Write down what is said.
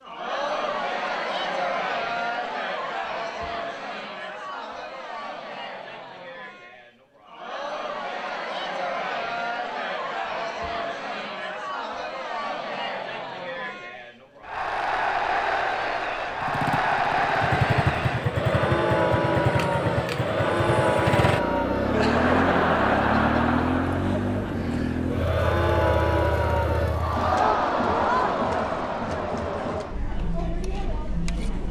(no speech)